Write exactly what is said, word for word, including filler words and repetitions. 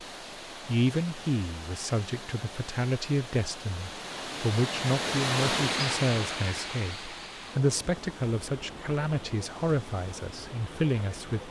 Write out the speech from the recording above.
Even he was subject to the fatality of destiny, from which not the immortals themselves can escape, and the spectacle of such calamities horrifies us in filling us with